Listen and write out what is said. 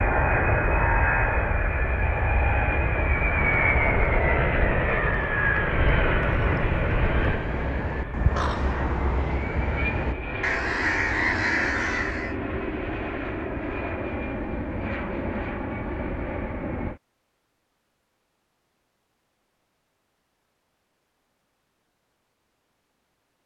(no speech)